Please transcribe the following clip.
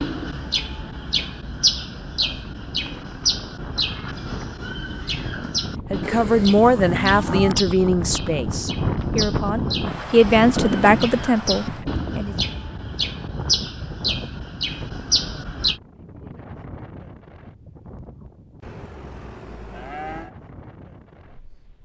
had covered more than half the intervening space. Hereupon, he advanced to the back of the temple, and his